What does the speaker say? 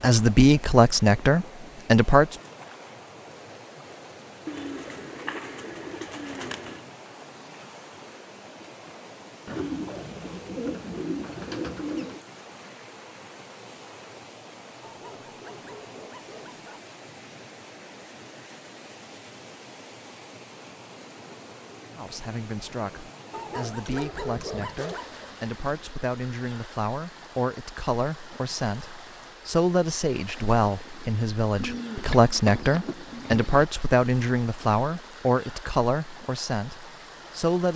As the bee collects nectar and departs having been struck. As the bee collects nectar and departs without injuring the flower or its color or scent, so let a sage dwell in his village. Collects nectar and departs without injuring the flower or its color or scent, so let